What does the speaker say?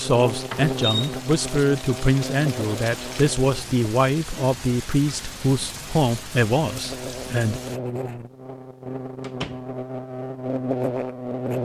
Microsoft's adjutant whispered to Prince Andrew that this was the wife of the priest whose home it was, and